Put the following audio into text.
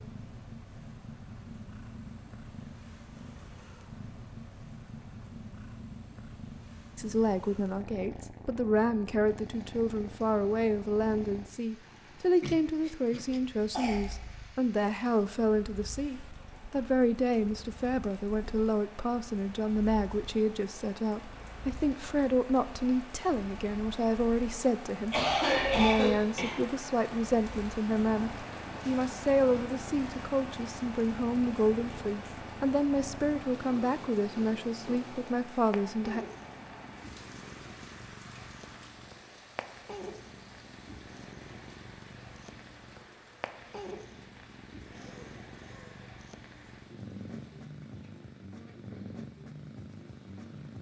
His leg within our gates, but the ram carried the 2 children far away over land and sea, till he came to the Thracian Chersonese, and there Hal fell into the sea. That very day Mr. Fairbrother went to Lowick parsonage on the nag which he had just set up. I think Fred ought not to need telling again what I have already said to him, Mary answered with a slight resentment in her manner. You must sail over the sea to Colchis and bring home the golden fleece, and then my spirit will come back with it, and I shall sleep with my fathers and